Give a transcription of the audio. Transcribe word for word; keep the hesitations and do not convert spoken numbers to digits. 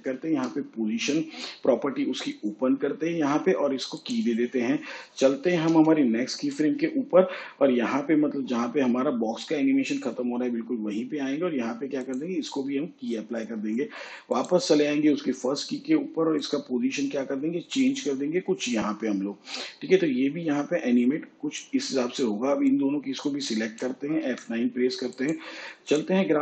करते हैं, यहाँ पे पोजीशन प्रॉपर्टी उसकी ओपन करते हैं यहाँ पे और इसको की दे देते हैं। चलते हैं हम हमारी नेक्स्ट की फ्रेम के ऊपर और यहाँ पे मतलब जहाँ पे हमारा बॉक्स का एनिमेशन खत्म हो रहा है बिल्कुल वहीं पे आएंगे और यहाँ पे क्या कर देंगे, इसको भी हम की अप्लाई कर देंगे। वापस चले आएंगे उसके फर्स्ट की के ऊपर और इसका पोजीशन क्या कर देंगे, चेंज कर देंगे कुछ यहाँ पे हम लोग, ठीक है। तो ये भी यहाँ पे एनिमेट कुछ इस हिसाब से होगा। अब इन दोनों की इसको भी सिलेक्ट करते हैं, एफ नाइन प्रेस करते हैं, चलते हैं